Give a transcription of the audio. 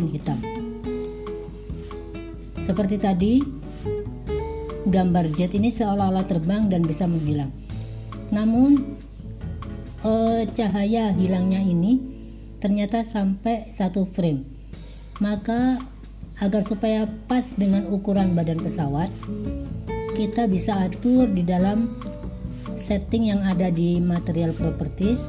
hitam. Seperti tadi, gambar jet ini seolah-olah terbang dan bisa menghilang. Namun cahaya hilangnya ini ternyata sampai 1 frame. Maka agar supaya pas dengan ukuran badan pesawat, kita bisa atur di dalam setting yang ada di material properties.